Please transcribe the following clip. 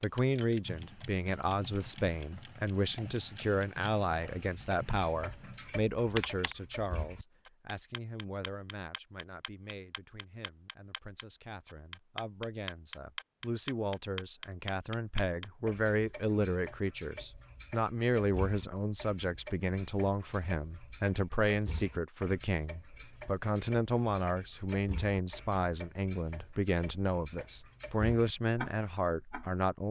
The Queen Regent, being at odds with Spain and wishing to secure an ally against that power, made overtures to Charles, asking him whether a match might not be made between him and the Princess Catherine of Braganza. Lucy Walters and Catherine Pegg were very illiterate creatures. Not merely were his own subjects beginning to long for him and to pray in secret for the king, but continental monarchs who maintained spies in England began to know of this. For Englishmen at heart are not only